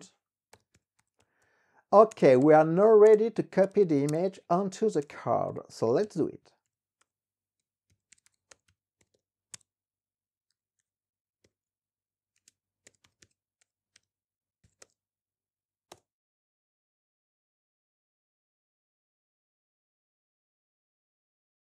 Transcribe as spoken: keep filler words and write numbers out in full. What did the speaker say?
Okay, we are now ready to copy the image onto the card, so let's do it.